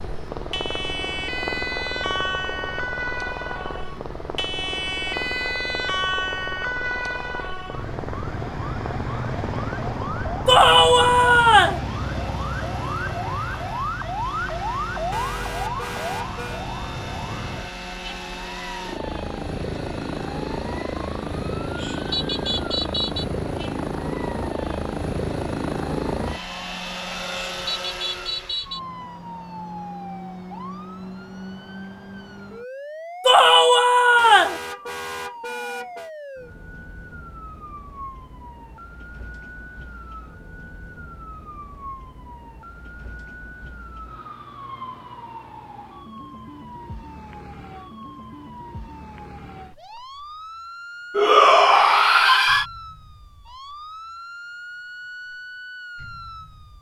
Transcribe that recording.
(no speech)